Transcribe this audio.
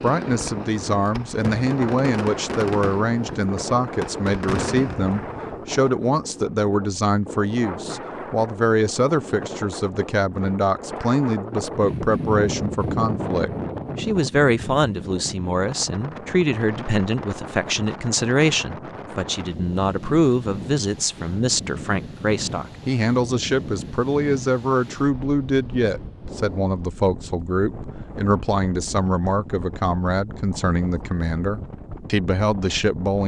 brightness of these arms and the handy way in which they were arranged in the sockets made to receive them showed at once that they were designed for use, while the various other fixtures of the cabin and docks plainly bespoke preparation for conflict. She was very fond of Lucy Morris and treated her dependent with affectionate consideration, but she did not approve of visits from Mr. Frank Greystock. "He handles a ship as prettily as ever a true blue did yet," said one of the forecastle group, in replying to some remark of a comrade concerning the commander. He beheld the ship bowling